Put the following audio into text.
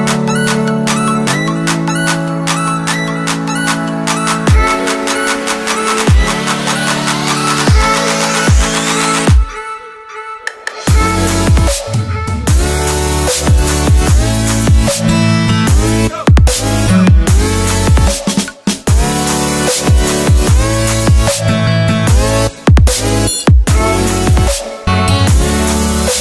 (no speech)